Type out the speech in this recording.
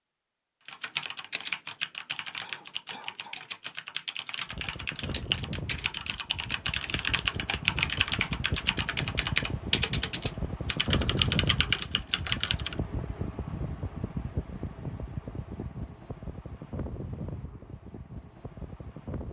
(no speech)